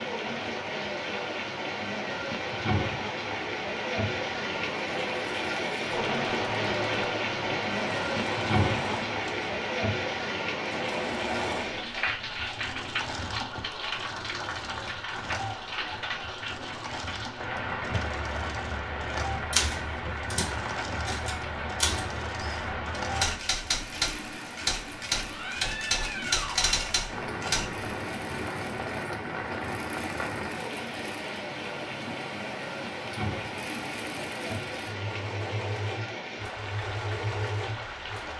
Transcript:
(no speech)